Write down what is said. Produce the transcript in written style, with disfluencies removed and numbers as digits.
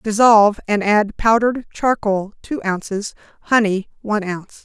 Dissolve and add powdered charcoal 2 ounces, honey 1 ounce.